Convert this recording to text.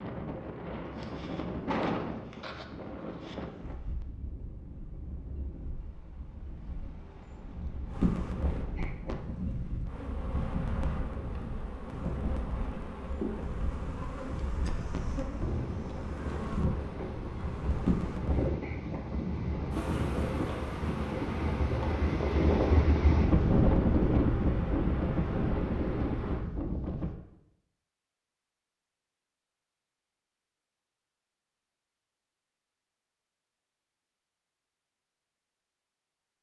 (no speech)